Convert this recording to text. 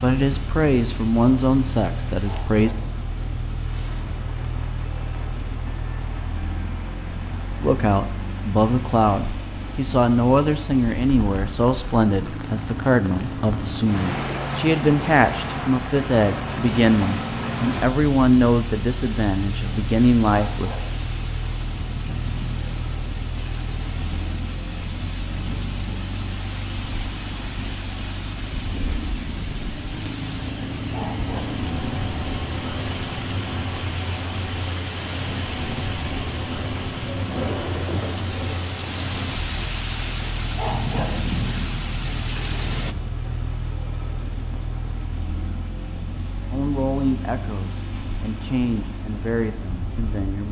but it is praise from one's own sex that is praised. Look out, above the cloud. He saw no other singer anywhere so splendid as the cardinal of the Sunu. She had been hatched from a 5th egg to begin with, and everyone knows the disadvantage of beginning life with rolling echoes and change and vary them, and then your